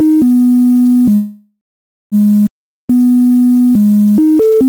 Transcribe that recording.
(no speech)